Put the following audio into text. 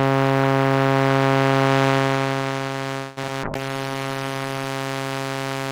(no speech)